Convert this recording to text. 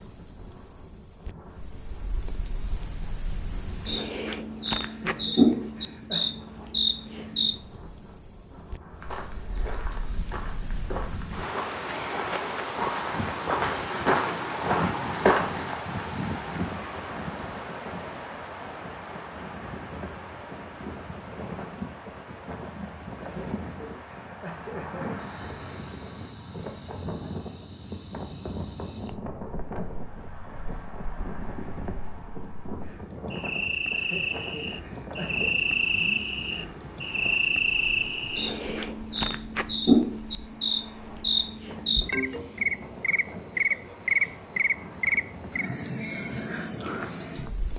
(no speech)